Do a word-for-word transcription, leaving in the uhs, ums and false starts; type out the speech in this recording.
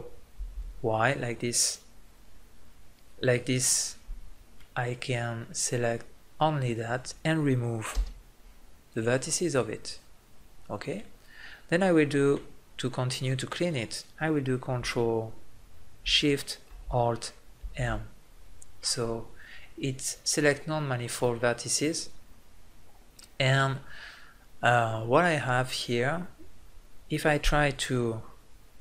Y like this. Like this, I can select only that and remove the vertices of it. Okay, then I will do, to continue to clean it, I will do Control Shift Alt M. So it select non-manifold vertices, and uh, what I have here, if I try to